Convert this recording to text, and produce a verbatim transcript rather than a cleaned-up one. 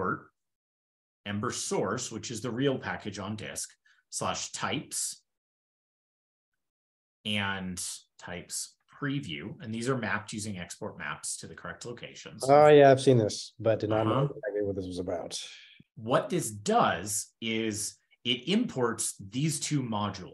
Ember source, which is the real package on disk, slash types and types preview. And these are mapped using export maps to the correct locations. Oh, yeah, I've seen this, but did not uh-huh. know exactly what this was about. What this does is it imports these two modules.